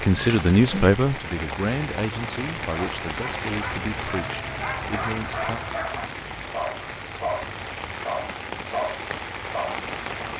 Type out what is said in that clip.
Consider the newspaper to be the grand agency by which the gospel is to be preached. Ignorance comes.